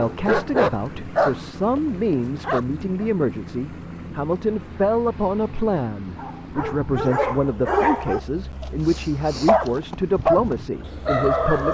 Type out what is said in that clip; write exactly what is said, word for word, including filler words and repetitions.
While casting about for some means for meeting the emergency, Hamilton fell upon a plan which represents one of the few cases in which he had recourse to diplomacy in his public